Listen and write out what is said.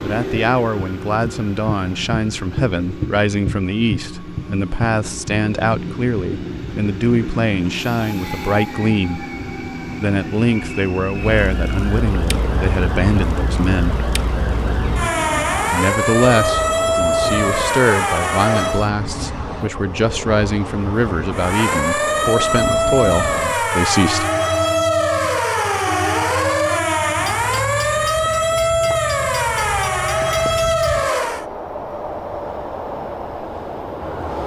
But at the hour when gladsome dawn shines from heaven, rising from the east, and the paths stand out clearly, and the dewy plains shine with a bright gleam, then at length they were aware that unwittingly they had abandoned those men. Nevertheless, when the sea was stirred by violent blasts, which were just rising from the rivers about evening, forespent with toil, they ceased.